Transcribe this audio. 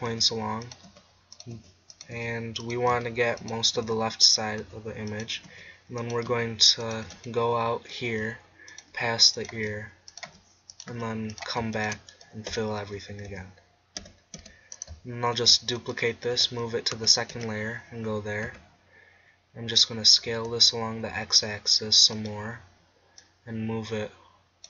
points along, and we want to get most of the left side of the image. And then we're going to go out here past the ear and then come back and fill everything again. And I'll just duplicate this, move it to the second layer and go there. I'm just going to scale this along the x-axis some more and move it